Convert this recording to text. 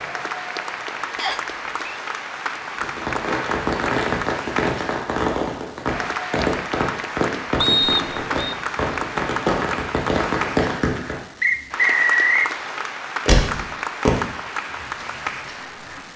(no speech)